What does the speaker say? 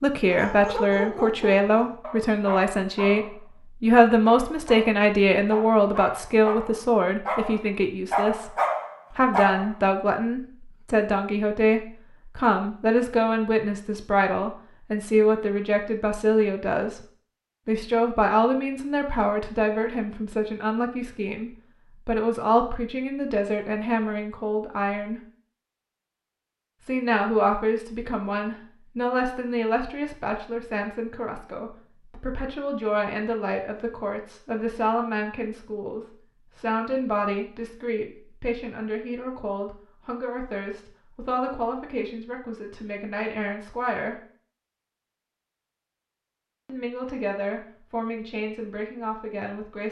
Look here, Bachelor Corchuelo, returned the licentiate. You have the most mistaken idea in the world about skill with the sword, if you think it useless. Have done, thou glutton, said Don Quixote. Come, let us go and witness this bridal, and see what the rejected Basilio does. They strove by all the means in their power to divert him from such an unlucky scheme, but it was all preaching in the desert and hammering cold iron. See now who offers to become one, no less than the illustrious Bachelor Samson Carrasco, the perpetual joy and delight of the courts of the Salamancan schools, sound in body, discreet, patient under heat or cold, hunger or thirst, with all the qualifications requisite to make a knight-errant squire. Mingle together, forming chains and breaking off again with grace